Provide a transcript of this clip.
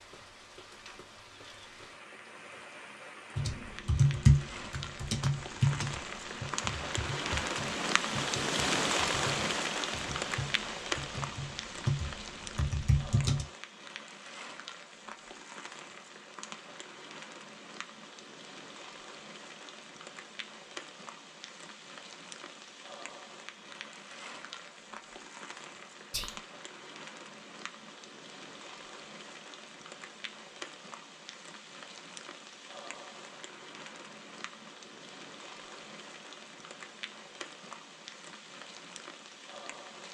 (no speech)